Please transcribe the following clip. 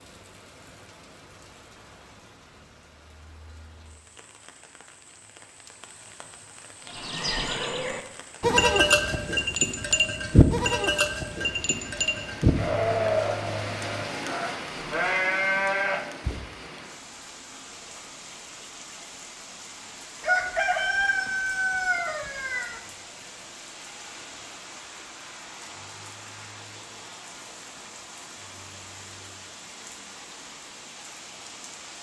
(no speech)